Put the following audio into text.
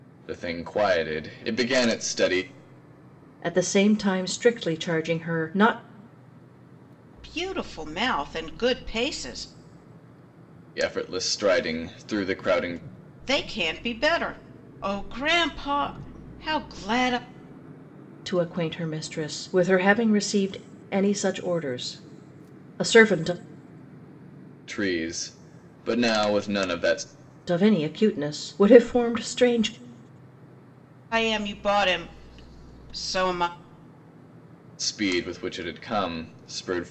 The thing quieted. It began its study, at the same time strictly charging her not. Beautiful mouth and good paces. Effortless striding through the crowding. They can't be better. Oh, Grandpa, how glad to acquaint her mistress with her having received any such orders. A servant of trees, but now with none of that of any acuteness, would have formed strange. I am, you bought him. So am I. Speed with which it had come spurred